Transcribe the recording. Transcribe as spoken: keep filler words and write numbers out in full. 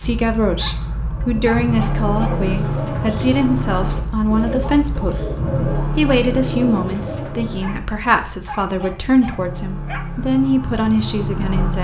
see Gavroche, who during this colloquy had seated himself on one of the fence posts. He waited a few moments, thinking that perhaps his father would turn towards him. Then he put on his shoes again and said,